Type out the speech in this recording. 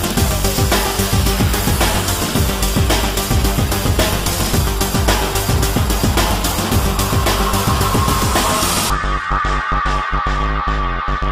(no speech)